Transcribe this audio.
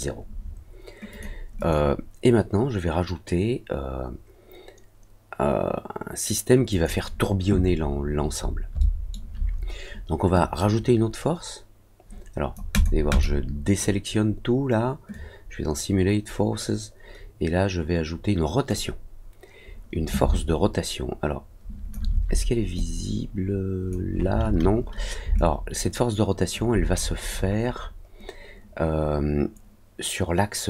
0. Et maintenant, je vais rajouter un système qui va faire tourbillonner l'ensemble. Donc on va rajouter une autre force. Alors, vous allez voir, je désélectionne tout là. Je vais dans Simulate Forces. Et là, je vais ajouter une rotation. Une force de rotation. Alors, est-ce qu'elle est visible là? Non. Alors, cette force de rotation, elle va se faire sur l'axe